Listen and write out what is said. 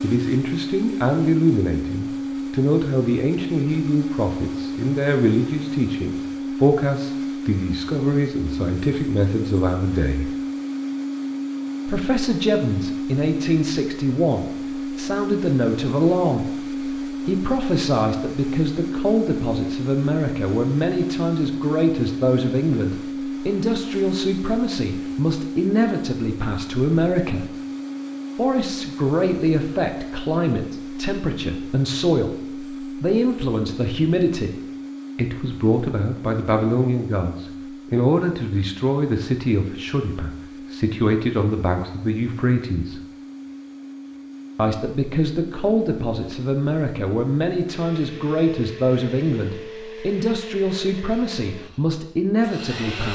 It is interesting and illuminating to note how the ancient Hebrew prophets, in their religious teaching, forecast the discoveries and scientific methods of our day. Professor Jevons, in 1861, sounded the note of alarm. He prophesied that because the coal deposits of America were many times as great as those of England, industrial supremacy must inevitably pass to America. Forests greatly affect climate, temperature, and soil. They influence the humidity. It was brought about by the Babylonian gods in order to destroy the city of Shurippak, situated on the banks of the Euphrates. That because the coal deposits of America were many times as great as those of England, industrial supremacy must inevitably pass